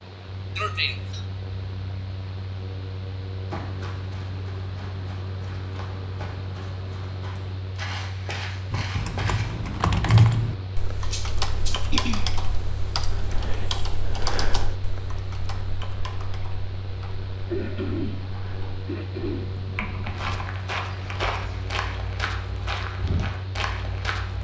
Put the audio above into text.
Protein.